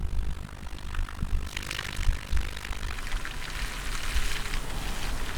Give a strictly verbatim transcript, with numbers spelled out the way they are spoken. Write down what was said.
(no speech)